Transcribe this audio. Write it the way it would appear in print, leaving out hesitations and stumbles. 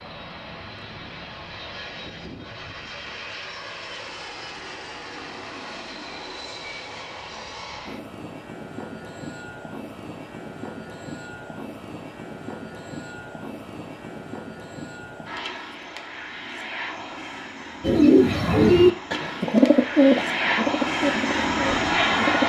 (no speech)